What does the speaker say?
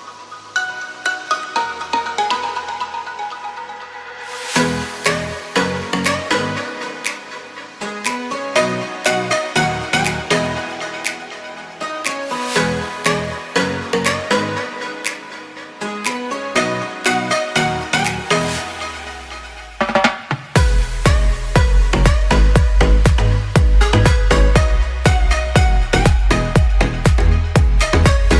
(no speech)